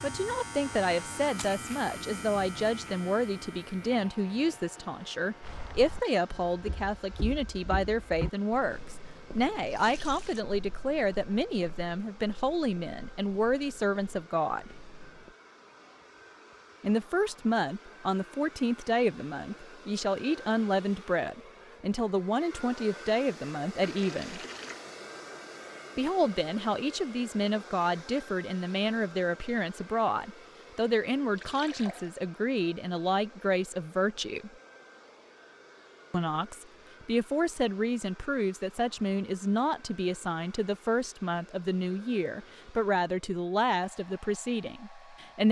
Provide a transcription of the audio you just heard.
But do not think that I have said thus much, as though I judge them worthy to be condemned who use this tonsure, if they uphold the Catholic unity by their faith and works. Nay, I confidently declare that many of them have been holy men and worthy servants of God. In the first month, on the 14th day of the month, ye shall eat unleavened bread, until the 21st day of the month at even. Behold then how each of these men of God differed in the manner of their appearance abroad, though their inward consciences agreed in a like grace of virtue. Equinox. The aforesaid reason proves that such moon is not to be assigned to the first month of the new year, but rather to the last of the preceding.